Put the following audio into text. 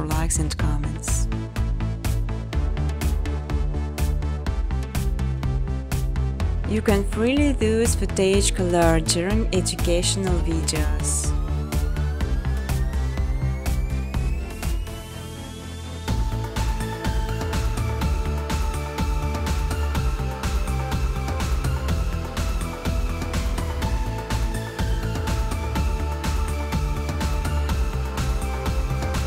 likes and comments. You can freely use footage color during educational videos.